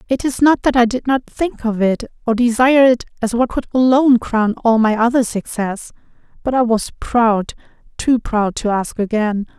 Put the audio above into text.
It is not that I did not think of it or desire it as what could alone crown all my other success, but I was proud, too proud to ask again,